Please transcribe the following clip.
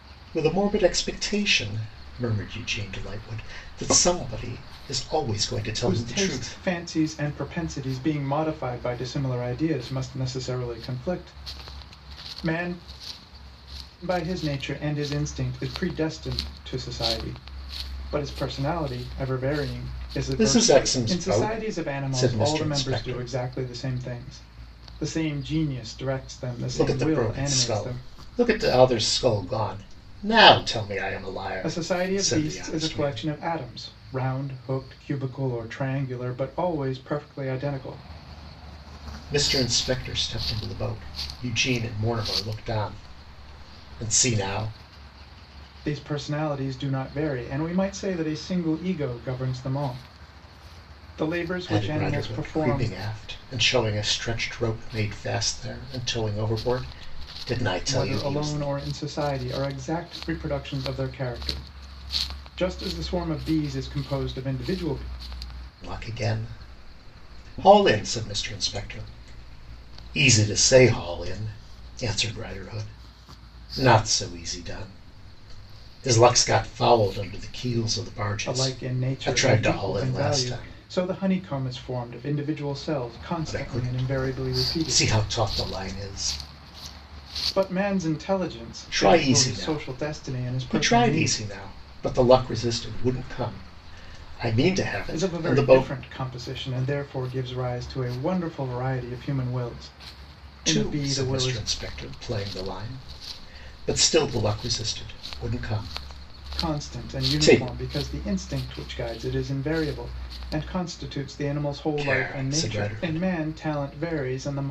"With a morbid expectation," murmured Eugene to Lightwood, "that somebody is always going to tell them the truth." Whose tastes, fancies, and propensities, being modified by dissimilar ideas, must necessarily conflict. Man, by his nature and his instinct, is predestined to society. But his personality, ever varying, is a virtue. In societies of animals, all the members do exactly the same things. The same genius directs them, the same will animates them. Look at the other skull gone. Now tell me I am a liar. A society of beasts is a collection of atoms, round, hooked, cubical, or triangular, but always perfectly identical. Mr. Inspector stepped into the boat. Eugene and Mortimer looked on. And see now? These personalities do not vary, and we might say that a single ego governs them all. The labors which animals perform, creeping aft and showing a stretched rope made fast there and towing overboard. Didn't I tell you? Whether alone or in society, are exact reproductions of their character. Just as the swarm of bees is composed of individual bees. Luck again. "Haul in," said Mr. Inspector. "Easy to say haul in," answered Riderhood. "Not so easy done. His luck's got fouled under the keels of the barges. Alike in nature, I tried to haul in last time. So the honeycomb is formed of individual cells, constantly and invariably repeated. See how taut the line is. But man's intelligence, his social destiny, and his personal needs. I tried easy now, but the luck resisted, wouldn't come. I mean to have it. Is of a very different composition, and therefore gives rise to a wonderful variety of human wills. Two, said Mr. Inspector, playing the line. But still the luck resisted, wouldn't come. Constant and uniform, because the instinct which guides it is invariable, and constitutes the animal's whole life and nature. In man, talent varies, and the